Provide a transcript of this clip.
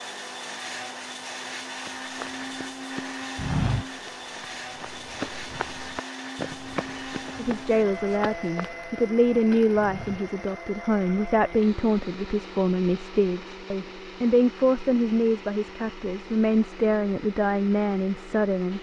If his jailers allowed him, he could lead a new life in his adopted home without being taunted with his former misdeeds, and being forced on his knees by his captors, remained staring at the dying man in sudden and